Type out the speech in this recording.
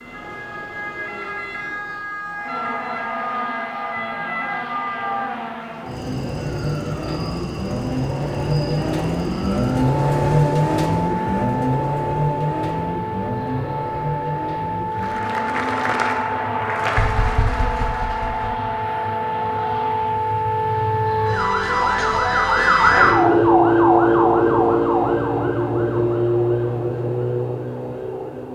(no speech)